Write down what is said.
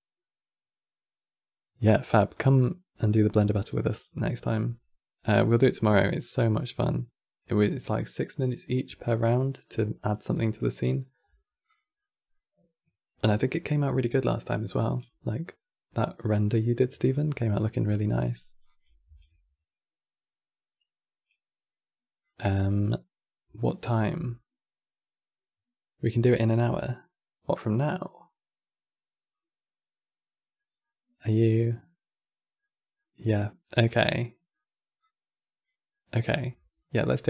Yeah, fab. Come and do the blender battle with us next time. We'll do it tomorrow. It's so much fun. It's like 6 minutes each per round to add something to the scene. And I think it came out really good last time as well. Like, that render you did, Stephen, came out looking really nice. What time? We can do it in an hour. What, from now? Are you... Yeah, okay. Okay, yeah, let's do